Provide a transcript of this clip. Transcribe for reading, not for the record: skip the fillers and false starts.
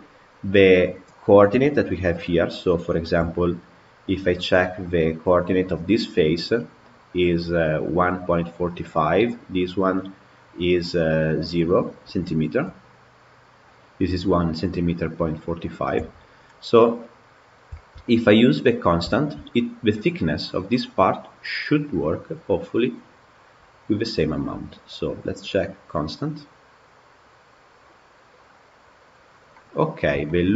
the coordinate that we have here. So for example, if I check the coordinate of this face is 1.45, this one is 0 centimeter, this is 1 centimeter 0.45. So if I use the constant, the thickness of this part should work, hopefully, with the same amount. So let's check constant. Okay, the